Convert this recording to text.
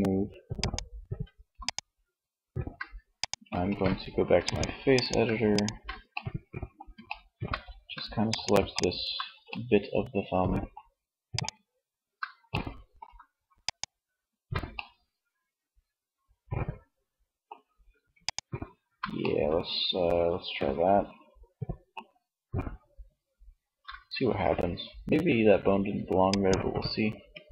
move. I'm going to go back to my face editor, just kind of select this bit of the thumb, yeah, let's try that. See what happens. Maybe that bone didn't belong there, but we'll see.